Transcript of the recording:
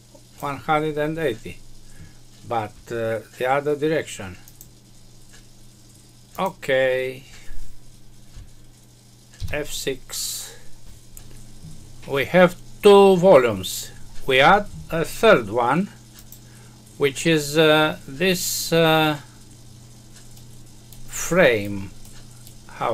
180, but the other direction. Okay, F6. We have 2 volumes. We add a third one, which is this frame. How